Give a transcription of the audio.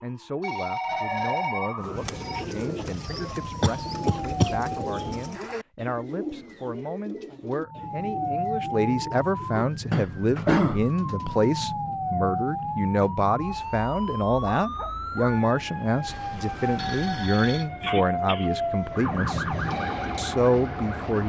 And so we left with no more than looks exchanged and fingertips resting between the back of our hands and our lips for a moment. Were any English ladies ever found to have lived in the place murdered? You know, bodies found and all that? Young Marsham asked diffidently, yearning for an obvious completeness. So before